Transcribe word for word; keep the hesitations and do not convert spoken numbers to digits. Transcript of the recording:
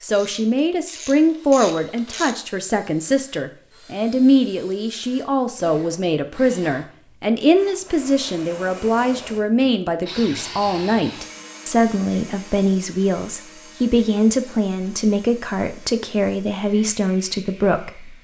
So she made a spring forward and touched her second sister, and immediately she also was made a prisoner, and in this position they were obliged to remain by the goose all night. Suddenly, of Benny's wheels, he began to plan to make a cart to carry the heavy stones to the brook.